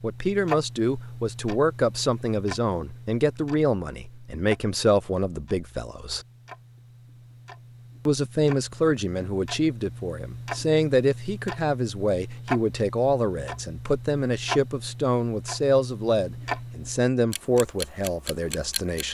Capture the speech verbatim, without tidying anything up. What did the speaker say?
What Peter must do was to work up something of his own and get the real money and make himself one of the big fellows. It was a famous clergyman who achieved it for him, saying that if he could have his way, he would take all the Reds and put them in a ship of stone with sails of lead and send them forth with hell for their destination.